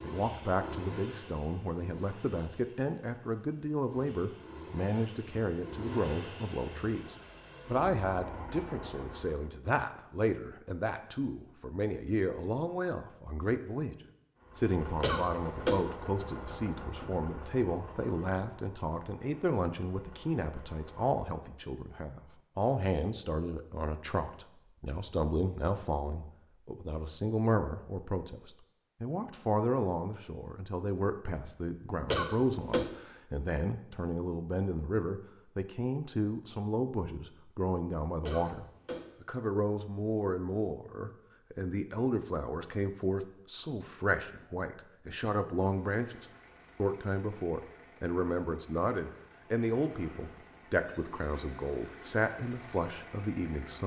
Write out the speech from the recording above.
walked back to the big stone where they had left the basket, and after a good deal of labor, managed to carry it to the grove of low trees. But I had a different sort of sailing to that later, and that too, for many a year, a long way off, on great voyages. Sitting upon the bottom of the boat, close to the seat which formed their table, they laughed and talked and ate their luncheon with the keen appetites all healthy children have. All hands started on a trot, now stumbling, now falling, but without a single murmur or protest. They walked farther along the shore until they worked past the ground of Roselawn, and then, turning a little bend in the river, they came to some low bushes growing down by the water. The cover rose more and more, and the elderflowers came forth so fresh and white. They shot up long branches, short time before, and remembrance nodded, and the old people, decked with crowns of gold, sat in the flush of the evening sun.